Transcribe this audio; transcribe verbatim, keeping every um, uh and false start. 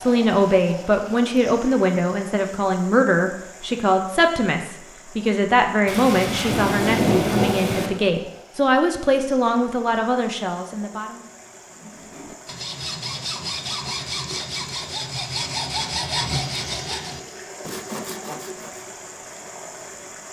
Selena obeyed, but when she had opened the window, instead of calling murder, she called Septimus, because at that very moment she saw her nephew coming in at the gate. So I was placed along with a lot of other shells in the bottom.